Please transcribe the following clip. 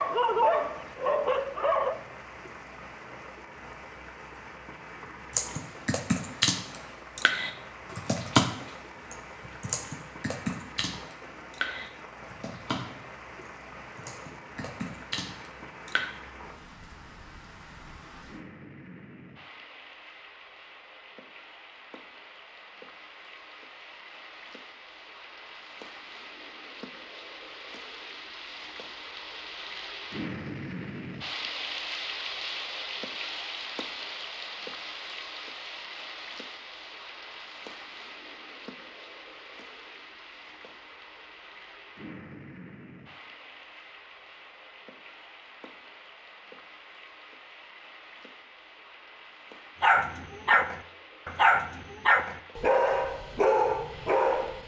(no speech)